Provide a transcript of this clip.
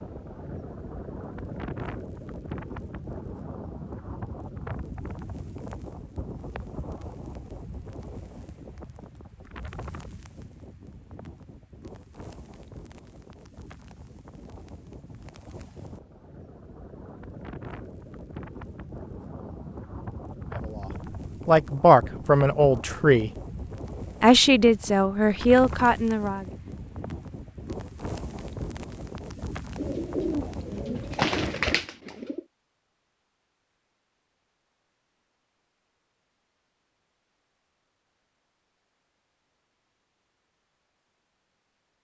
like bark from an old tree. As she did so, her heel caught in the rug.